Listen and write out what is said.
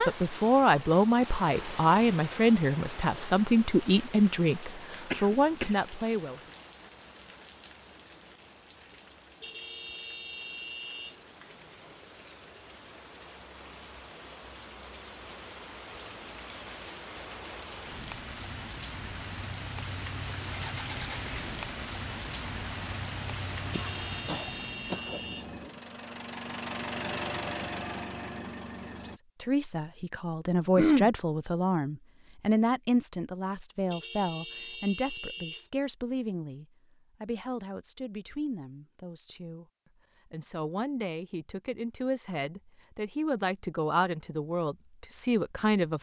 But before I blow my pipe, I and my friend here must have something to eat and drink, for one cannot play well. "Teresa," he called, in a voice dreadful with alarm, and in that instant the last veil fell, and desperately, scarce believingly, I beheld how it stood between them, those two. And so one day he took it into his head that he would like to go out into the world to see what kind of a